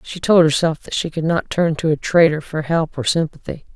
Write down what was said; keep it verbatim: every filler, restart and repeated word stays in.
She told herself that she could not turn to a traitor for help or sympathy.